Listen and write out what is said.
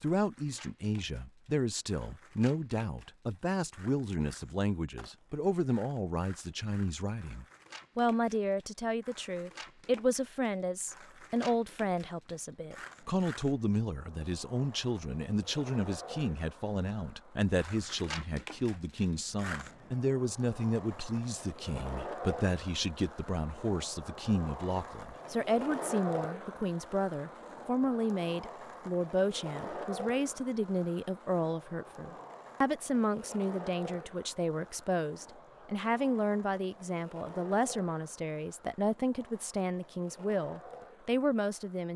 Throughout Eastern Asia, there is still, no doubt, a vast wilderness of languages, but over them all rides the Chinese writing. Well, my dear, to tell you the truth, it was an old friend helped us a bit. Connell told the miller that his own children and the children of his king had fallen out, and that his children had killed the king's son, and there was nothing that would please the king, but that he should get the brown horse of the King of Lachlan. Sir Edward Seymour, the Queen's brother, formerly made Lord Beauchamp, was raised to the dignity of Earl of Hertford. Abbots and monks knew the danger to which they were exposed, and having learned by the example of the lesser monasteries that nothing could withstand the king's will, they were most of them